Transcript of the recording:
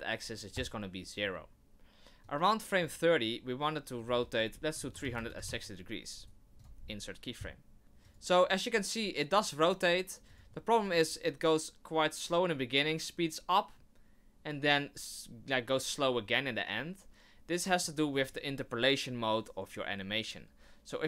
axis is just going to be 0. Around frame 30, we wanted to rotate, let's do 360 degrees. Insert keyframe. So as you can see, it does rotate. The problem is it goes quite slow in the beginning, speeds up, and then like goes slow again in the end. This has to do with the interpolation mode of your animation. So